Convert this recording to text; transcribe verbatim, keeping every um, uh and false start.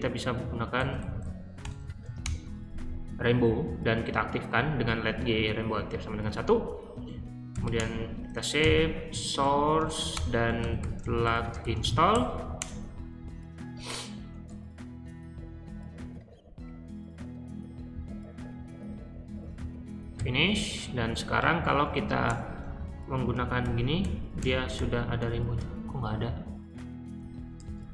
kita bisa menggunakan rainbow dan kita aktifkan dengan let G rainbow aktif sama dengan satu. Kemudian kita save, source, dan plug install. Finish. Dan sekarang kalau kita menggunakan gini, dia sudah ada rainbow. Kok nggak ada?